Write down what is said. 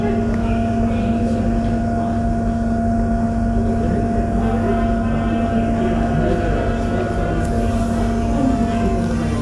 (no speech)